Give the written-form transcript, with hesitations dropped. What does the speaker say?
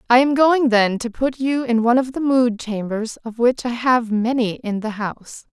I am going then to put you in one of the mood chambers, of which I have many in the house.